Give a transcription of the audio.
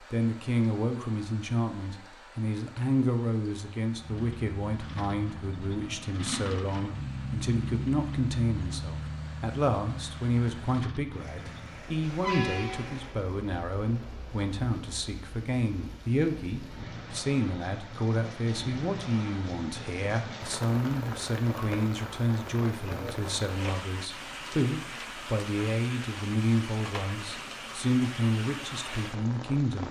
Then the king awoke from his enchantment, and his anger rose against the wicked white hind who had bewitched him so long, until he could not contain himself. At last, when he was quite a big lad, he one day took his bow and arrow and went out to seek for game. The yogi, seeing the lad, called out fiercely, "What do you want here?" The son of 7 queens returned joyfully to his 7 mothers, who, by the aid of the millionfold rice, soon became the richest people in the kingdom.